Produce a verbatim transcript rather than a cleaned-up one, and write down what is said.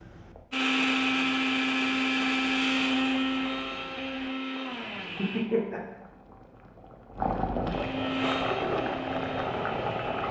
(no speech)